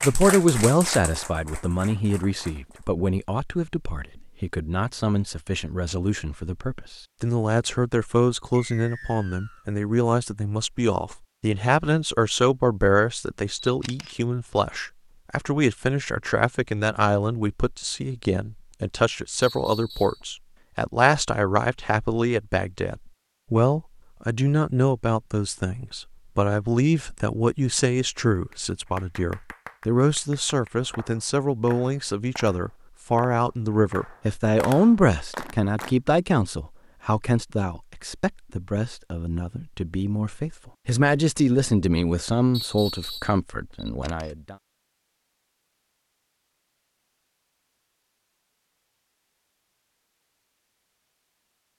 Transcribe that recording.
The porter was well satisfied with the money he had received, but when he ought to have departed, he could not summon sufficient resolution for the purpose. Then the lads heard their foes closing in upon them, and they realized that they must be off. The inhabitants are so barbarous that they still eat human flesh. After we had finished our traffic in that island, we put to sea again, and touched at several other ports. At last I arrived happily at Baghdad. Well, I do not know about those things, but I believe that what you say is true, said Spotted Deer. They rose to the surface within several bow lengths of each other, far out in the river. If thy own breast cannot keep thy counsel, how canst thou expect the breast of another to be more faithful? His Majesty listened to me with some sort of comfort, and when I had done...